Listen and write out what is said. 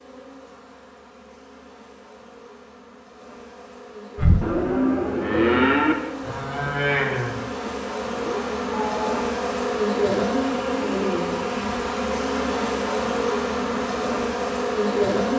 Thank you.